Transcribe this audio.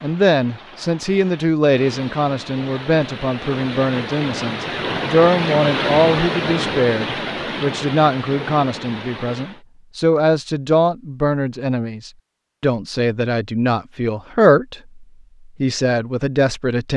And then, since he and the two ladies and Coniston were bent upon proving Bernard's innocence, Durham wanted all who could be spared, which did not include Coniston, to be present, so as to daunt Bernard's enemies. "Don't say that I do not feel hurt," he said, with a desperate attempt